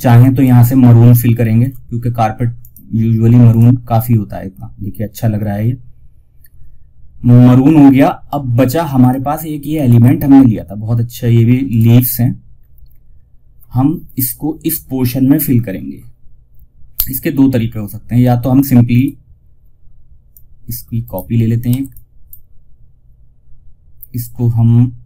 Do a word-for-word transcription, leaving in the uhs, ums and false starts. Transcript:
चाहें तो यहाँ से मरून फिल करेंगे, क्योंकि कारपेट यूजुअली मरून काफी होता है इतना। देखिए अच्छा लग रहा है, ये मरून हो गया। अब बचा हमारे पास एक ये एलिमेंट हमने लिया था, बहुत अच्छा, ये भी लीव्स हैं। हम इसको इस पोर्शन में फिल करेंगे। इसके दो तरीके हो सकते हैं, या तो हम सिंपली इसकी कॉपी ले लेते हैं, इसको हम